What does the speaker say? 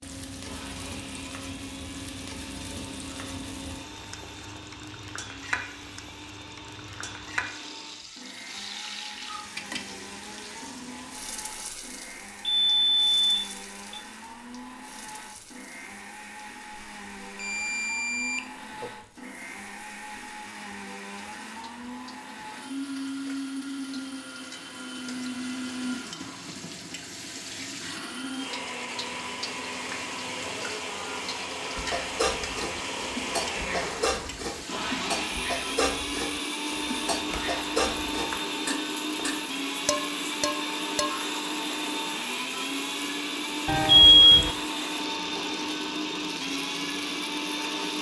(no speech)